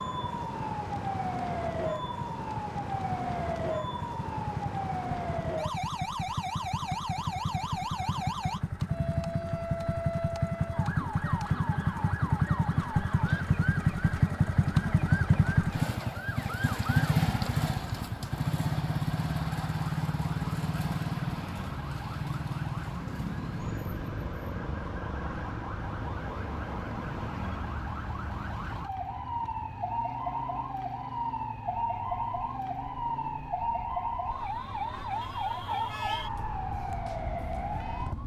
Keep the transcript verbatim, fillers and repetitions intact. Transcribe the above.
(no speech)